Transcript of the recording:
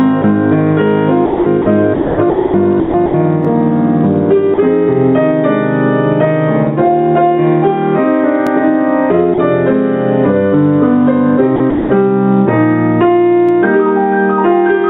(no speech)